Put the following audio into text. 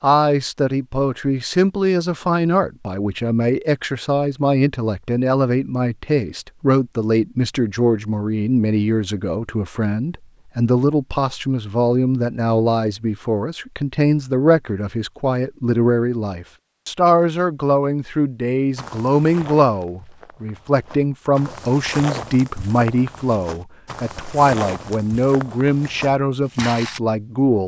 I study poetry simply as a fine art by which I may exercise my intellect and elevate my taste, wrote the late Mr. George Maureen many years ago to a friend, and the little posthumous volume that now lies before us contains the record of his quiet literary life. Stars are glowing through day's gloaming glow, reflecting from ocean's deep mighty flow, at twilight when no grim shadows of night like ghouls